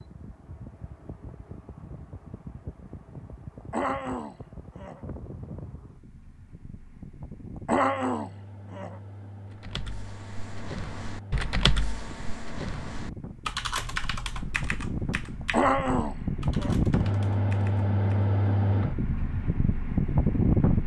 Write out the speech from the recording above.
(no speech)